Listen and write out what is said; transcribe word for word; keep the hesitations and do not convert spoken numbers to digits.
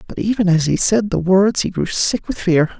But even as he said the words, he grew sick with fear.